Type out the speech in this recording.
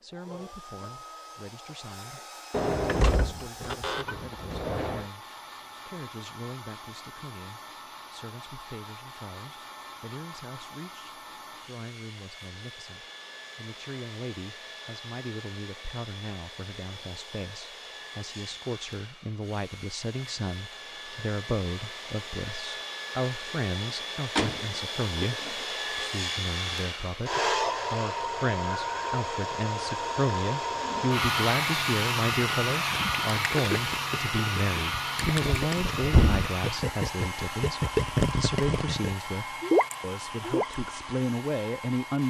Ceremony performed, register signed, escorted out of secret editors by the way. Carriages rolling back to Staconia, servants with favors and flowers. The Nearing's house reached. The drawing room was magnificent. The mature young lady has mighty little need of powder now for her downcast face, as he escorts her in the light of the setting sun to their abode of bliss. Our friends, Alfred and Sophronia, pursues the name of their prophet, our friends, Alfred and Sophronia, you will be glad to hear, my dear fellows, are going to be married. He has a wide gold eyeglass, has Lady Tippins, to survey the proceedings with. This would help to explain away any